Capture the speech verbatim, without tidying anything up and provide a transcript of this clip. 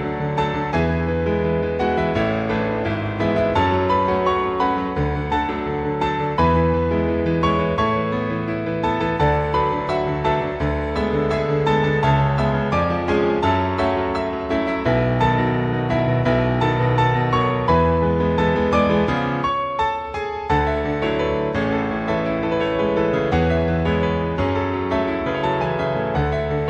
(no speech)